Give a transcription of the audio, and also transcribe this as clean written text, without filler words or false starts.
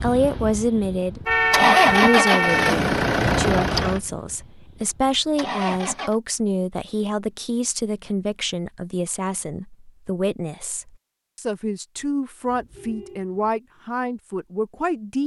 Elliot was admitted unreservedly to our counsels, especially as Oakes knew that he held the keys to the conviction of the assassin, the witness. Of his 2 front feet and right hind foot were quite deep